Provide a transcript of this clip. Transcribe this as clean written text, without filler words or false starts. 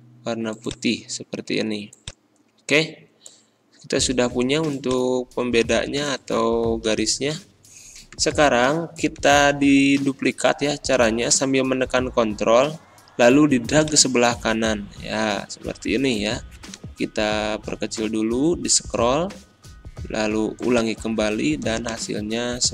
warna putih seperti ini. Oke, kita sudah punya untuk pembedanya atau garisnya. Sekarang kita diduplikat ya caranya, sambil menekan Ctrl lalu di-drag ke sebelah kanan ya, seperti ini ya. Kita perkecil dulu, di scroll lalu ulangi kembali dan hasilnya